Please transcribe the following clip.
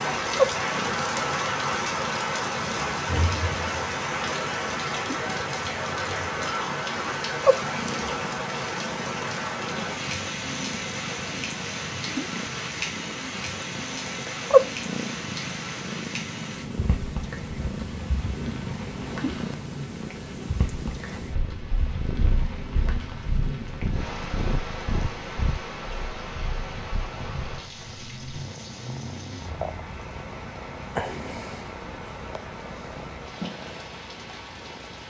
(no speech)